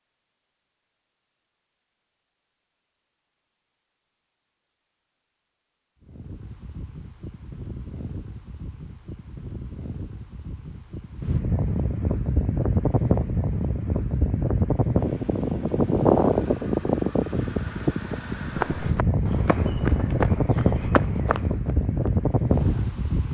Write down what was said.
(no speech)